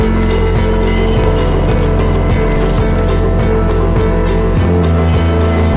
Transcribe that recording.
(no speech)